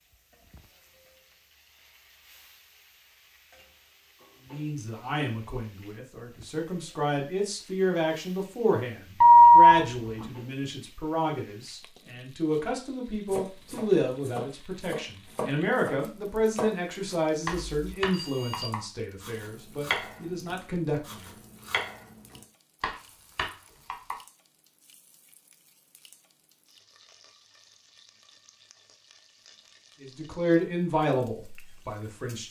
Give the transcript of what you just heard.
Means that I am acquainted with are to circumscribe its sphere of action beforehand, gradually to diminish its prerogatives, and to accustom the people to live without its protection. In America, the president exercises a certain influence on state affairs, but he does not conduct them. Is declared inviolable by the French